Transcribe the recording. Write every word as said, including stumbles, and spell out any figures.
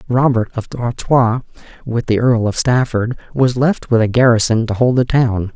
Robert of Artois, with the Earl of Stafford, was left with a garrison to hold the town.